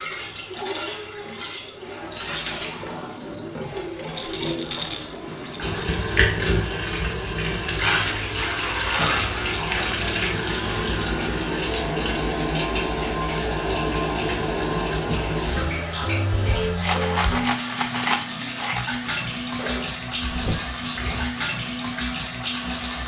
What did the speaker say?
(no speech)